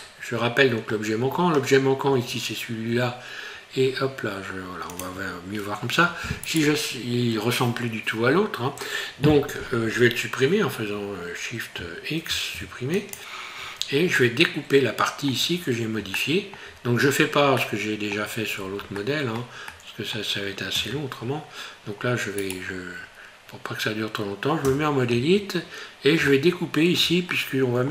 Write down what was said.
Je rappelle donc l'objet manquant. L'objet manquant ici c'est celui-là. Et hop là, voilà, on va mieux voir comme ça. Si il ne ressemble plus du tout à l'autre, hein. Donc je vais le supprimer en faisant Shift X, supprimer. Et je vais découper la partie ici que j'ai modifiée. Donc je ne fais pas ce que j'ai déjà fait sur l'autre modèle, hein, parce que ça va être assez long autrement. Donc là, pour pas que ça dure trop longtemps, je me mets en mode Edit et je vais découper ici, puisqu'on va